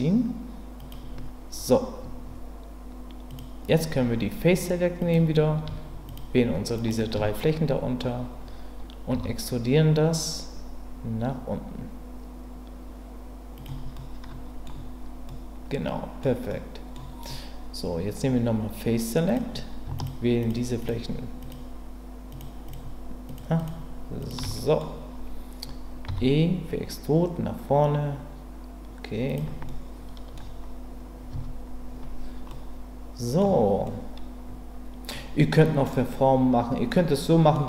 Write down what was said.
ziehen. So. Jetzt können wir die Face Select nehmen wieder, wählen diese 3 Flächen darunter und extrudieren das nach unten. Genau, perfekt. So, jetzt nehmen wir nochmal Face Select, wählen diese Flächen. So. E für Extrude nach vorne. Okay. So. Ihr könnt noch Verformen machen. Ihr könnt es so machen,